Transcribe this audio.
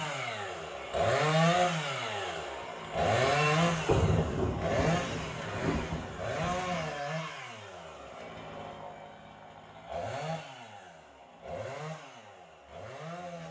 (no speech)